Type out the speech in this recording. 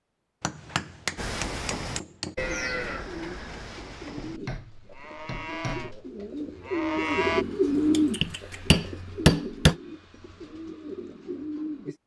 (no speech)